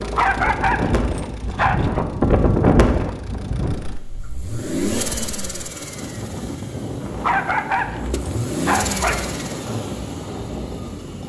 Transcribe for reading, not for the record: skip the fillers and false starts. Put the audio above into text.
(no speech)